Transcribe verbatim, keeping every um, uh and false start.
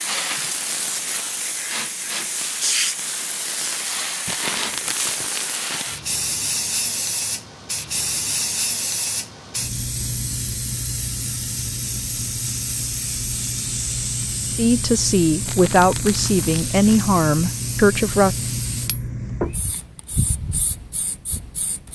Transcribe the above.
Sea to sea without receiving any harm. Church of Rock